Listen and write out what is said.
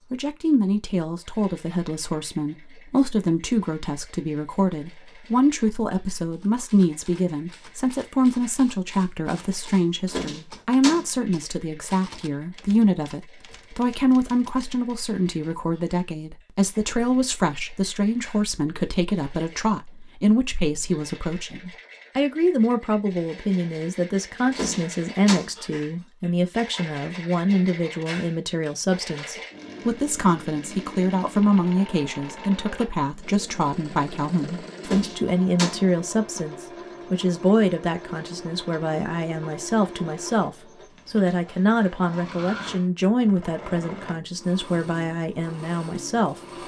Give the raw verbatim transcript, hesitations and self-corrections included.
Rejecting many tales told of the Headless Horseman, most of them too grotesque to be recorded, one truthful episode must needs be given, since it forms an essential chapter of this strange history. I am not certain as to the exact year, the unit of it, though I can with unquestionable certainty record the decade. As the trail was fresh, the strange horseman could take it up at a trot, in which pace he was approaching. I agree the more probable opinion is that this consciousness is annexed to, and the affection of, one individual immaterial substance. With this confidence he cleared out from among the acacias and took the path just trodden by Calhoun. And to any immaterial substance, which is void of that consciousness whereby I am myself to myself, so that I cannot upon recollection join with that present consciousness whereby I am now myself.